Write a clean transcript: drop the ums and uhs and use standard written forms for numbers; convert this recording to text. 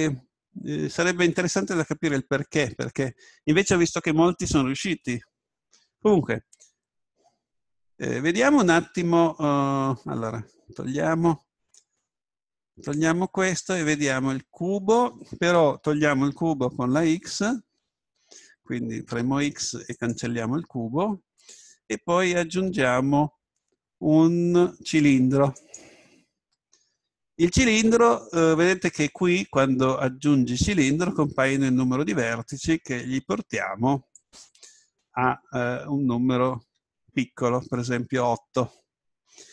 sarebbe interessante da capire il perché invece ho visto che molti sono riusciti. Comunque, vediamo un attimo, allora, togliamo questo e vediamo il cubo, però togliamo il cubo con la X, quindi premo X e cancelliamo il cubo, e poi aggiungiamo un cilindro. Il cilindro, vedete che qui quando aggiungi cilindro compaiono il numero di vertici che gli portiamo a un numero piccolo, per esempio 8.